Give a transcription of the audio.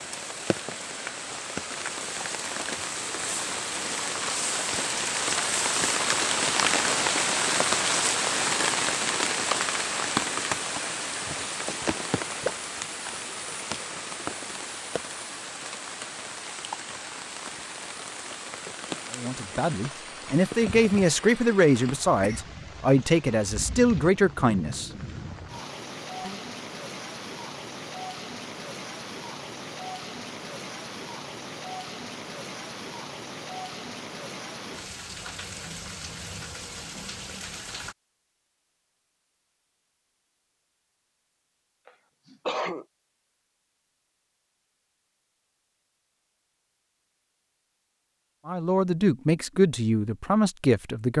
Badly. And if they gave me a scrape of the razor besides, I'd take it as a still greater kindness. My lord the Duke makes good to you the promised gift of the